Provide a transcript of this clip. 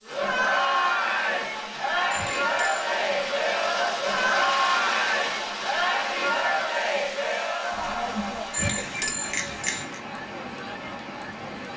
(no speech)